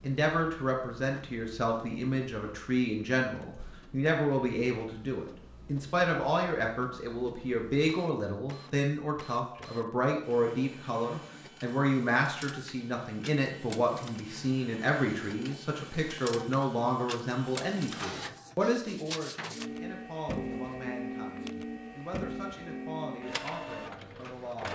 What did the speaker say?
endeavor to represent to yourself the image of a tree in general, you never will be able to do it. In spite of all your efforts, it will appear big or little, thin or tufted, of a bright or a deep color, and were you master to see nothing in it but what can be seen in every tree, such a picture would no longer resemble any tree. What is the origin of inequality among mankind, and whether such inequality is authorized by the law